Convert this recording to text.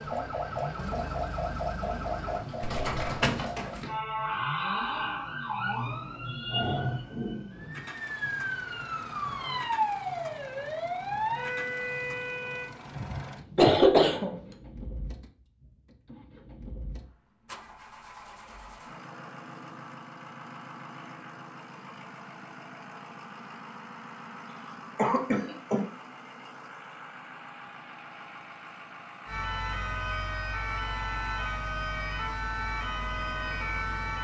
(no speech)